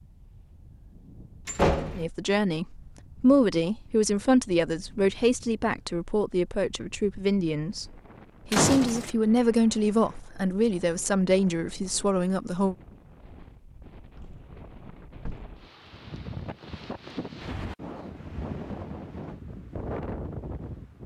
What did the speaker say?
Of the journey. Mulready, who was in front of the others, rode hastily back to report the approach of a troop of Indians. He seemed as if he were never going to leave off, and really there was some danger of his swallowing up the whole.